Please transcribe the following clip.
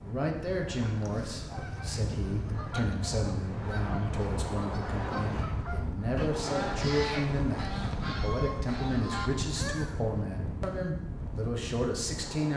Right there, Jim Morris, said he, turning suddenly round towards one of the company. It never said truer thing than that. Poetic temperament is riches to a poor man. Little short of 16